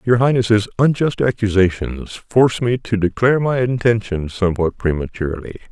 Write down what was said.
Your Highness's unjust accusations force me to declare my intentions somewhat prematurely.